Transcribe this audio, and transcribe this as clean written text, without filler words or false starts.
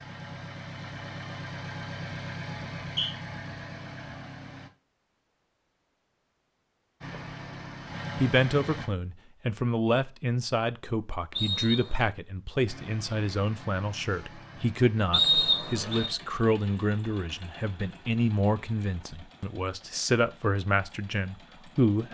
He bent over Clune, and from the left inside coat pocket he drew the packet and placed it inside his own flannel shirt. He could not, his lips curled in grim derision, have been any more convincing than it was to sit up for his master Jim, who,